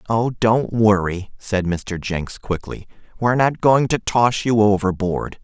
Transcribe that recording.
"Oh, don't worry," said Mr. Jenks quickly. "We're not going to toss you overboard.